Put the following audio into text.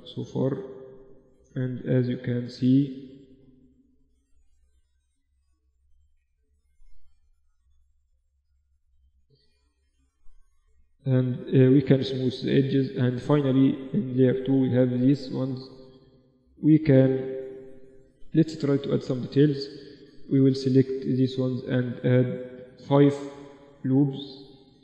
so far, and as you can see, and we can smooth the edges. And finally in layer 2 we have these ones. We can, let's try to add some details. We will select these ones and add 5 loops